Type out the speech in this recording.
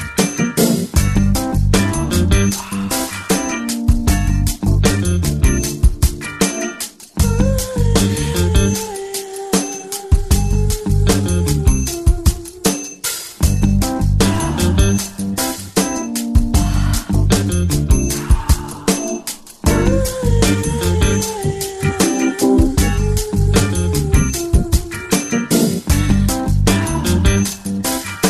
(no speech)